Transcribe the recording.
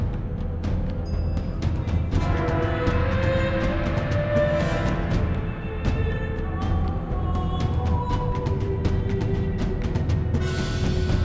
(no speech)